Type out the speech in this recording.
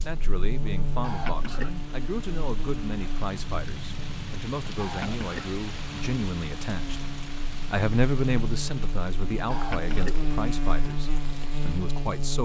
Naturally, being fond of boxing, I grew to know a good many prize fighters, and to most of those I knew I grew genuinely attached. I have never been able to sympathize with the outcry against the prize fighters, and he was quite so